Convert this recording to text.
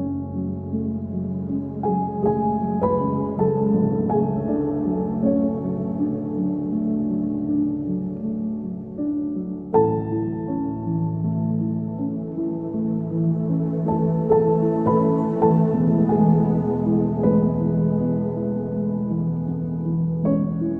(no speech)